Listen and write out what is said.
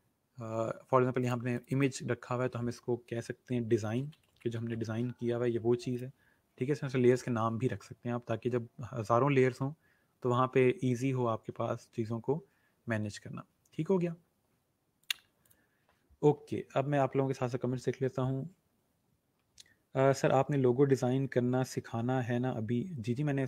For example यहाँ पे image रखा हुआ है तो हम इसको कह सकते हैं डिज़ाइन, कि जो हमने डिज़ाइन किया हुआ है ये वो चीज़ है, ठीक है। इसमें से लेयर्स के नाम भी रख सकते हैं आप, ताकि जब हज़ारों लेयर्स हों तो वहाँ पे इजी हो आपके पास चीज़ों को मैनेज करना। ठीक हो गया, ओके। अब मैं आप लोगों के साथ से कमेंट्स देख लेता हूँ। सर आपने लोगो डिज़ाइन करना सिखाना है ना अभी? जी मैंने